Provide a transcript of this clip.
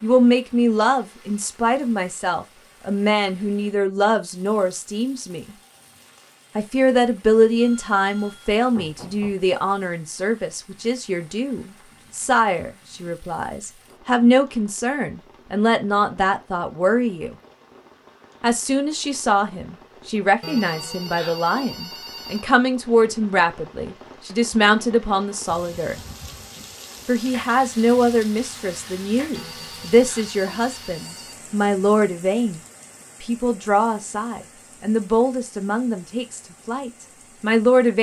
You will make me love, in spite of myself, a man who neither loves nor esteems me. I fear that ability and time will fail me to do you the honor and service which is your due. Sire, she replies, have no concern, and let not that thought worry you. As soon as she saw him, she recognized him by the lion, and coming towards him rapidly, she dismounted upon the solid earth. For he has no other mistress than you. This is your husband, my lord Yvain. People draw aside, and the boldest among them takes to flight. My lord Yvain